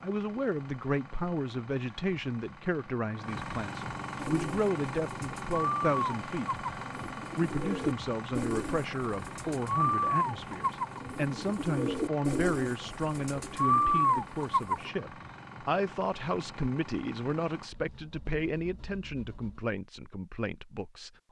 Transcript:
I was aware of the great powers of vegetation that characterize these plants, which grow at a depth of 12,000 feet, reproduce themselves under a pressure of 400 atmospheres, and sometimes form barriers strong enough to impede the course of a ship. I thought House committees were not expected to pay any attention to complaints and complaint books.